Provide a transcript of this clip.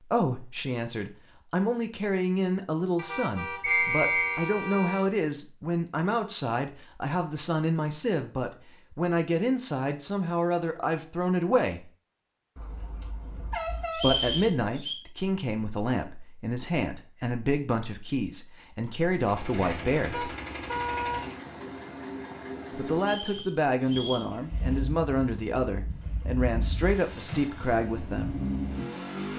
"Oh," she answered, "I'm only carrying in a little sun, but I don't know how it is, when I'm outside I have the sun in my sieve, but when I get inside somehow or other I've thrown it away." But at midnight the King came with a lamp in his hand and a big bunch of keys, and carried off the white bear. But the lad took the bag under one arm and his mother under the other, and ran straight up the steep crag with them.